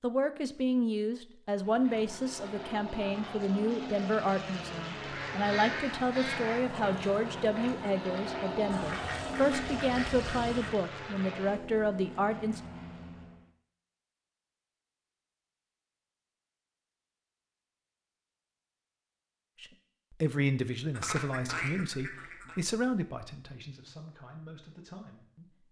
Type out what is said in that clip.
The work is being used as one basis of the campaign for the new Denver Art Museum, and I like to tell the story of how George W. Eggers of Denver first began to apply the book when the director of the Art Institute Every individual in a civilized community is surrounded by temptations of some kind most of the time.